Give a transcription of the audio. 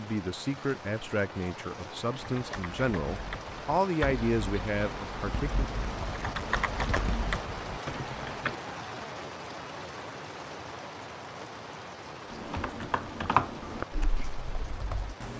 be the secret abstract nature of substance in general, all the ideas we have of particular